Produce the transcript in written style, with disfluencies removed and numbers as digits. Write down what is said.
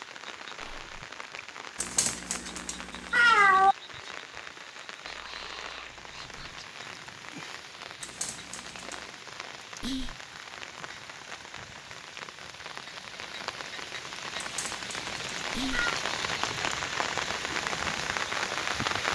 (no speech)